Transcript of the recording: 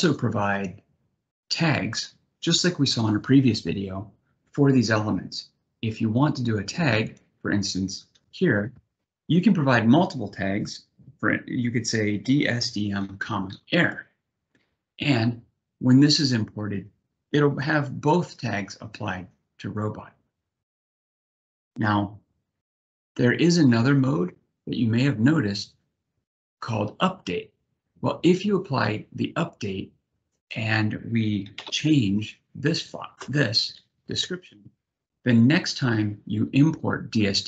also provide tags, just like we saw in a previous video, for these elements. If you want to do a tag, for instance, here, you can provide multiple tags. You could say DSDM, error. And when this is imported, it'll have both tags applied to robot. Now, there is another mode that you may have noticed called update. Well, if you apply the update and we change this description, the next time you import DSDM,